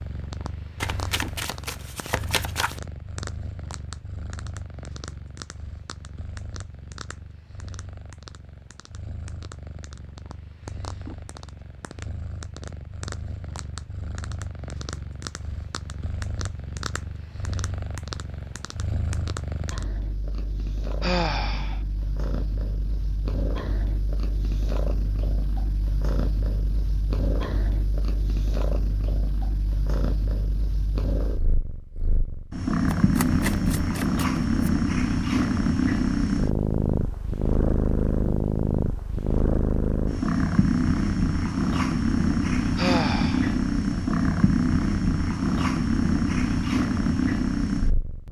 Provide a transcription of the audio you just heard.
(no speech)